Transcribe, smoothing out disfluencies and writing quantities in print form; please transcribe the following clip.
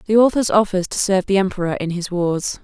The authors offers to serve the emperor in his wars.